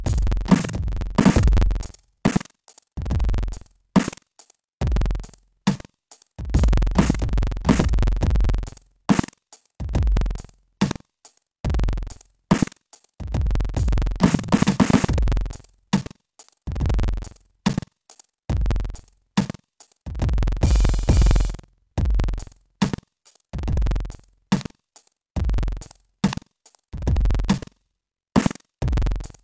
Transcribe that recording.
(no speech)